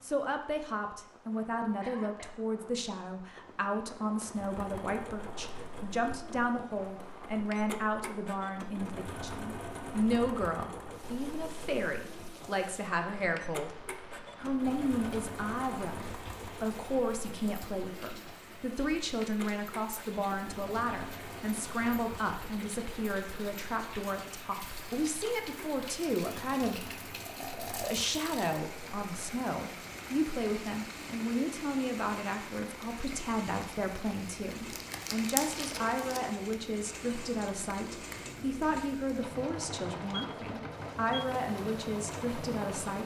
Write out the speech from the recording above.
So up they hopped, and without another look towards the shadow, out on the snow by the white birch, jumped down the hole, and ran out of the barn into the kitchen. No girl, even a fairy, likes to have her hair pulled. Her name is Ivra. Of course you can't play with her. The three children ran across the barn to a ladder and scrambled up and disappeared through a trapdoor at the top. We've seen it before too, a kind of a shadow on the snow. You play with them, and when you tell me about it afterwards, I'll pretend I was there playing too. And just as Ivra and the witches drifted out of sight, he thought he heard the forest children laughing. Ivra and the witches drifted out of sight,